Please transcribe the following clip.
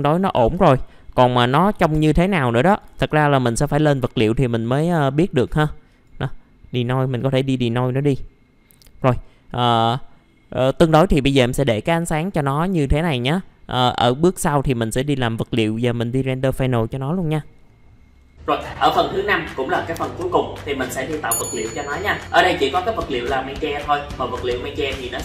đối nó ổn rồi. Còn mà nó trông như thế nào nữa đó, thật ra là mình sẽ phải lên vật liệu thì mình mới biết được ha. Đó, denoise mình có thể đi denoise nó đi. Rồi, tương đối thì bây giờ em sẽ để cái ánh sáng cho nó như thế này nhé. Ở bước sau thì mình sẽ đi làm vật liệu, giờ mình đi render final cho nó luôn nha. Rồi, ở phần thứ 5 cũng là cái phần cuối cùng thì mình sẽ đi tạo vật liệu cho nó nha. Ở đây chỉ có cái vật liệu là mây tre thôi, mà vật liệu mây tre thì nó